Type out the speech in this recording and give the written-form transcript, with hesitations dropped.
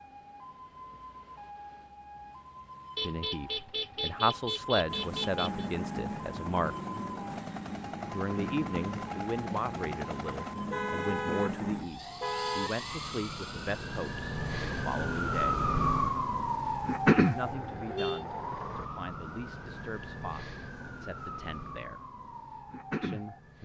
in a heap, and Hassel's sledge was set off against it as a mark. During the evening the wind moderated a little, and went more to the east. We went to sleep with the best hopes for the following day. There was nothing to be done but to find the least disturbed spot and set the tent there.